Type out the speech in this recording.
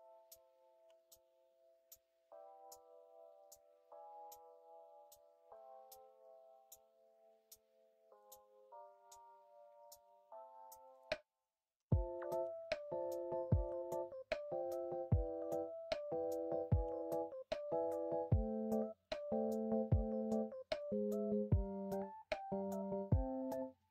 (no speech)